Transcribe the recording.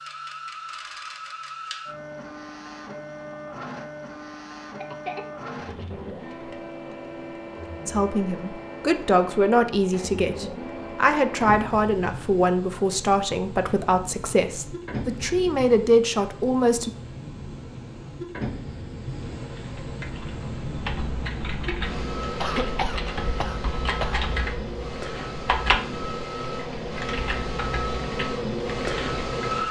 It's helping him. Good dogs were not easy to get. I had tried hard enough for one before starting, but without success. The tree made a dead shot almost...